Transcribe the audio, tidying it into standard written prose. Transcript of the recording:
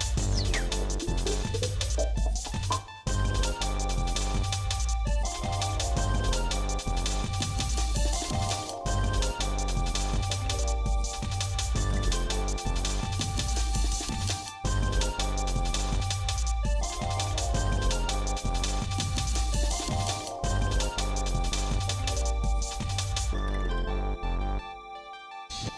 (no speech)